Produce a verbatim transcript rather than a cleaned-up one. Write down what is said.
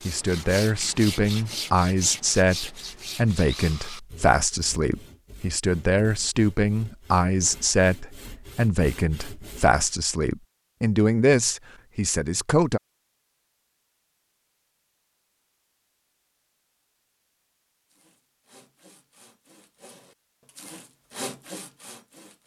He stood there, stooping, eyes set and vacant, fast asleep. He stood there, stooping, eyes set and vacant, fast asleep. In doing this, he set his coat on.